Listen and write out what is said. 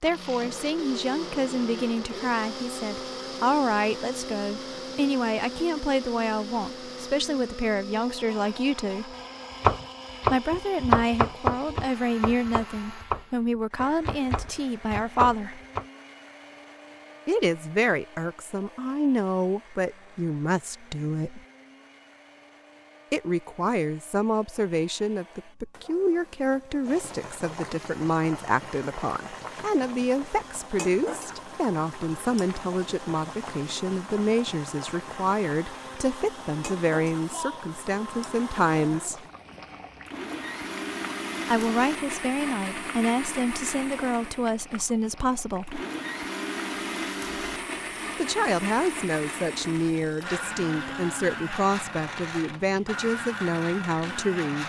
Therefore, seeing his young cousin beginning to cry, he said, "All right, let's go. Anyway, I can't play the way I want, especially with a pair of youngsters like you two." My brother and I had quarreled over a mere nothing when we were called in to tea by our father. "It is very irksome, I know, but you must do it. It requires some observation of the peculiar characteristics of the different minds acted upon, and of the effects produced, and often some intelligent modification of the measures is required to fit them to varying circumstances and times." I will write this very night and ask them to send the girl to us as soon as possible. The child has no such near, distinct, and certain prospect of the advantages of knowing how to read.